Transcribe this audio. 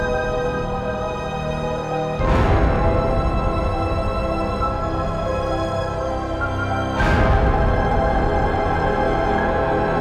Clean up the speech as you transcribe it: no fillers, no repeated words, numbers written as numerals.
(no speech)